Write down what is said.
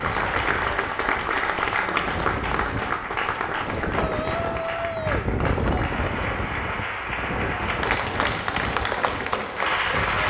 (no speech)